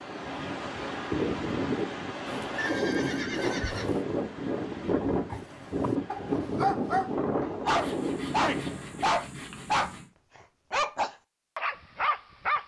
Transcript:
(no speech)